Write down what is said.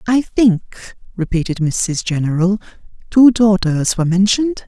"I think," repeated Mrs. General, "2 daughters were mentioned?"